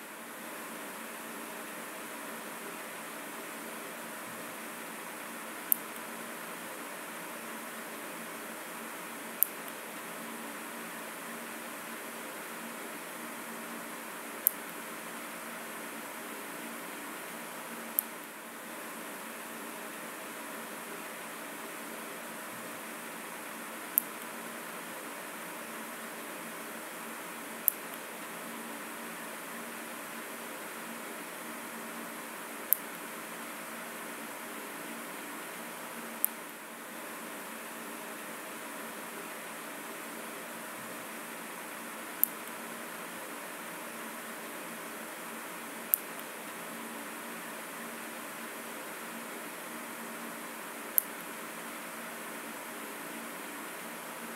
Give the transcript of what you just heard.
(no speech)